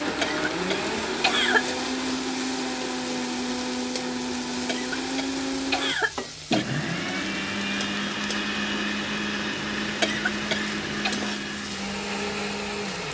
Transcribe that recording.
(no speech)